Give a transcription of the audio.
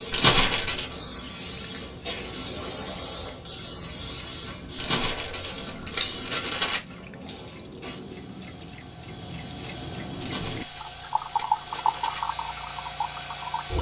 (no speech)